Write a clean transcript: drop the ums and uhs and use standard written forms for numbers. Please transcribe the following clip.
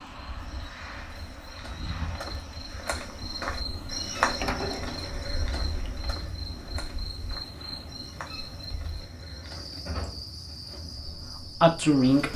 Add to ring